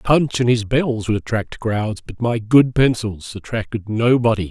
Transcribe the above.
Punch and his bells would attract crowds, but my good pencils attracted nobody.